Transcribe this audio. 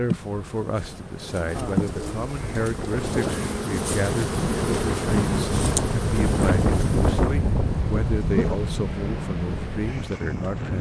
therefore for us to decide whether the common characteristics we have gathered from the dreams can be applied universally, whether they also hold for those dreams that are not